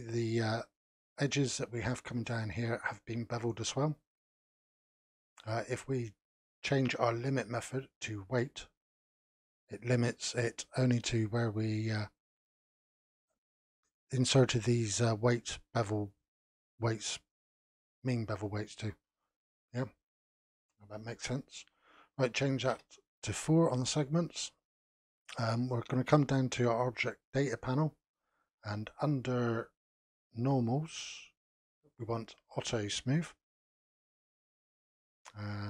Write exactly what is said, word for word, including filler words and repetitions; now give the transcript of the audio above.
the uh, edges that we have coming down here have been beveled as well. Uh, if we change our limit method to weight, it limits it only to where we uh, inserted these uh, weight bevel weights, mean bevel weights to. Yeah, that makes sense. Right, change that to four on the segments. Um, we're going to come down to our object data panel, and under normals we want auto smooth. Uh,